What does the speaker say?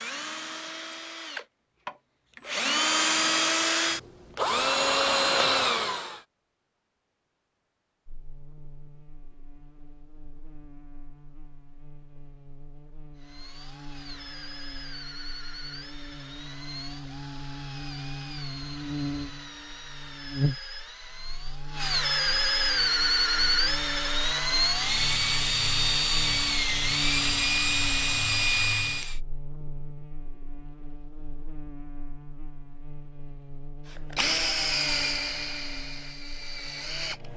(no speech)